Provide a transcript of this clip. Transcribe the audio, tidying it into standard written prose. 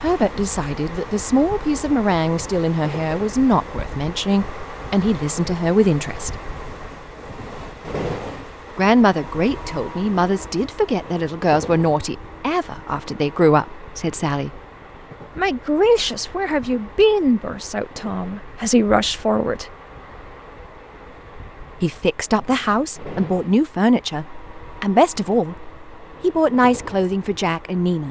Herbert decided that the small piece of meringue still in her hair was not worth mentioning, and he listened to her with interest. "Grandmother Great told me mothers did forget their little girls were naughty ever after they grew up," said Sally. "My gracious, where have you been?" burst out Tom, as he rushed forward. He fixed up the house and bought new furniture, and best of all, he bought nice clothing for Jack and Nina.